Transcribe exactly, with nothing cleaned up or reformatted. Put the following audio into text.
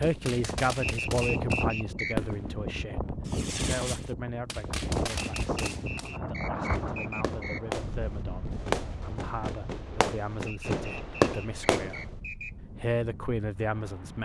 Hercules gathered his warrior companions together into a ship, sailed after many adventures to the Black Sea, and at last into the mouth of the river Thermodon, and the harbour of the Amazon city, Themyscira. Here the Queen of the Amazons met